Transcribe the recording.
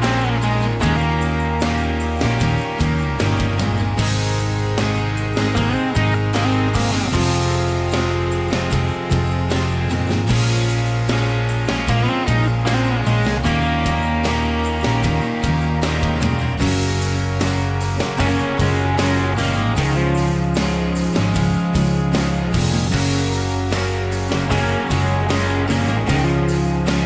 (no speech)